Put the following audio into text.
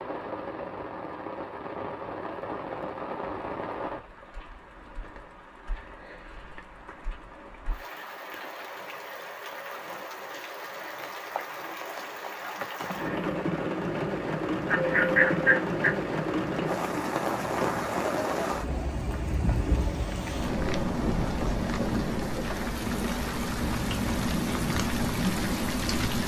(no speech)